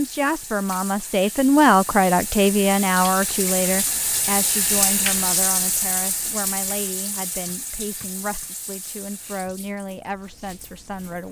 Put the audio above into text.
"Jasper, Mama, safe and well," cried Octavia an hour or two later, as she joined her mother on the terrace, where my lady had been pacing restlessly to and fro nearly ever since her son rode away.